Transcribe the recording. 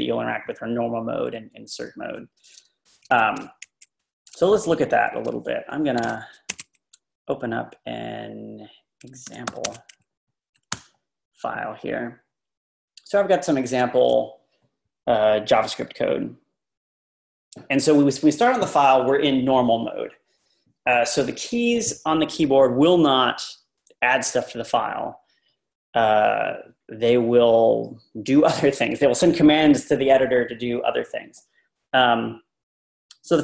you'll interact with her normal mode and insert mode. So let's look at that a little bit. I'm gonna open up an example file here. So I've got some example JavaScript code. And so we start on the file, we're in normal mode. So the keys on the keyboard will not add stuff to the file. They will do other things. They will send commands to the editor to do other things. So the